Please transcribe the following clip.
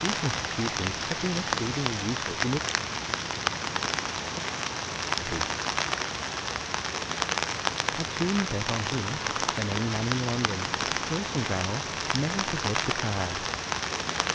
Recent treatments have been aiding research in its a boon-bet on him, the known man in London. Wilson Brown never forgets the past.